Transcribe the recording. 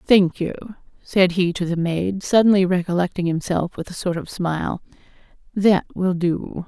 "Thank you," said he to the maid, suddenly recollecting himself with a sort of smile. "That will do.